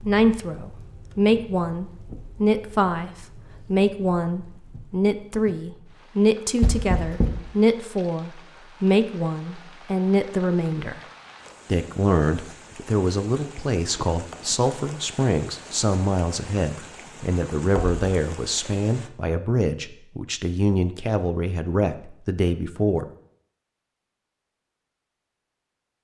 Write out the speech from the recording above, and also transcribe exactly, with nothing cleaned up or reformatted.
Ninth row, make one, knit five, make one, knit three, knit two together, knit four, make one, and knit the remainder. Dick learned there was a little place called Sulphur Springs some miles ahead, and that the river there was spanned by a bridge which the Union cavalry had wrecked the day before.